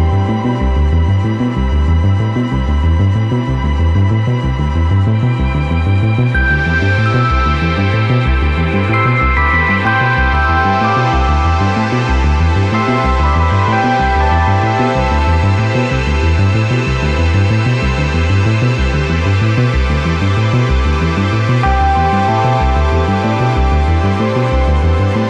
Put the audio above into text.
(no speech)